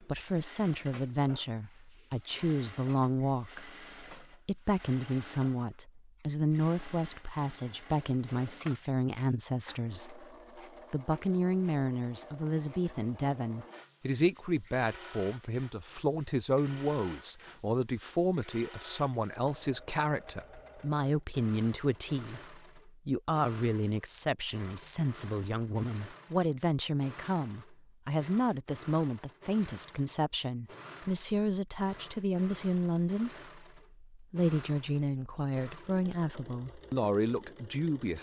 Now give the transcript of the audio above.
But for a center of adventure, I choose the long walk. It beckoned me somewhat, as the Northwest Passage beckoned my seafaring ancestors, the buccaneering mariners of Elizabethan Devon. It is equally bad form for him to flaunt his own woes, or the deformity of someone else's character. My opinion to a T. You are really an exceptionally sensible young woman. What adventure may come, I have not at this moment the faintest conception. Monsieur is attached to the embassy in London? Lady Georgina inquired, growing affable. Laurie looked dubious.